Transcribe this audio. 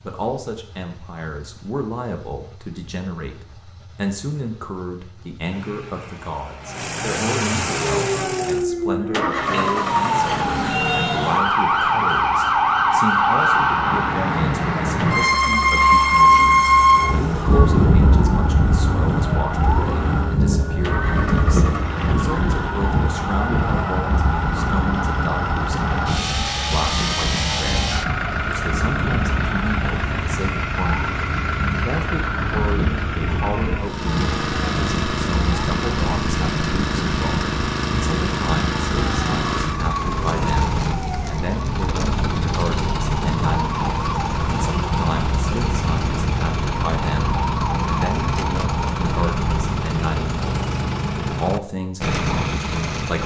But all such empires were liable to degenerate, and soon incurred the anger of the gods. Their oriental wealth and splendor of gold and silver and variety of colors seemed also to be at variance with the simplicity of deep motions. In the course of ages, much of the soil was washed away and disappeared in the deep sea. The zones of earth were surrounded by walls made of stones of divers kinds, black and white and red, which they sometimes intermingled for the sake of ornament. And as they quarried, they hollowed out the roof, as if the zones double rocks had tubes of water. And sometimes they were scientists inhabited by them, and then they went to the gardens and diamond homes. And sometimes they were scientists inhabited by them, and then they went to the gardens and diamond homes. All things had gone, like